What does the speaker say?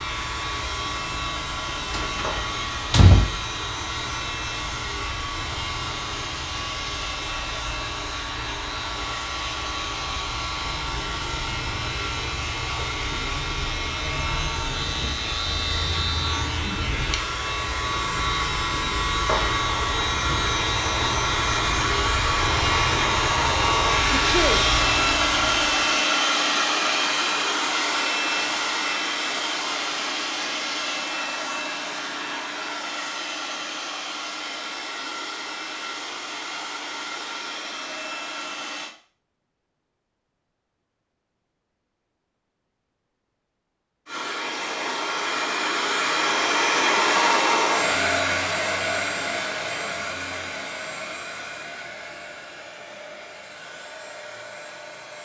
(no speech)